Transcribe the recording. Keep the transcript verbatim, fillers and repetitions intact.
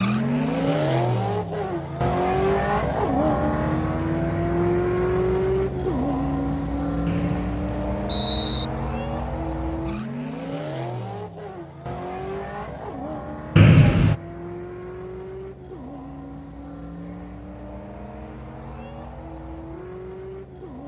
(no speech)